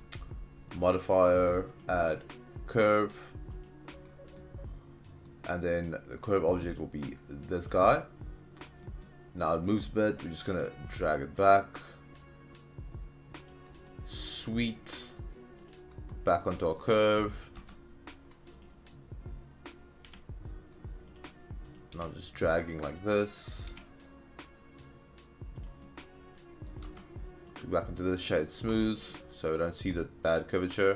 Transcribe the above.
modifier, add curve, and then the curve object will be this guy. Now it moves a bit, we're just gonna drag it back. Sweet. Back onto our curve. Now just dragging like this. Back into this shade smooth, so we don't see the bad curvature.